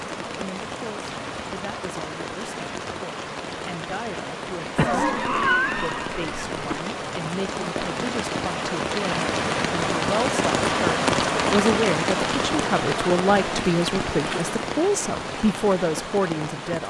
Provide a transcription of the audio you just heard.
And then, of course, that was all that was started for. And Gaia, who insisted the base one and making the biggest party again into a well-stocked curve, was aware that the kitchen cupboards were like to be as replete as the coal cellar before those hoardings of dead